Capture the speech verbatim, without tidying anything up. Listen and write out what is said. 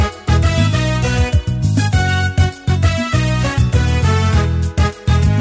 (no speech)